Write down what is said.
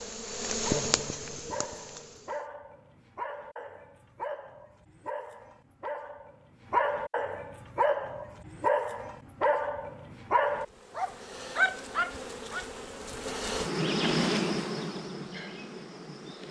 (no speech)